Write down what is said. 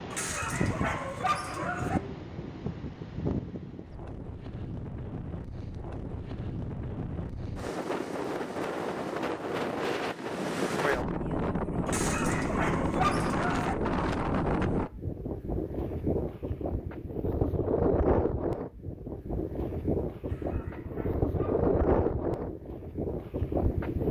(no speech)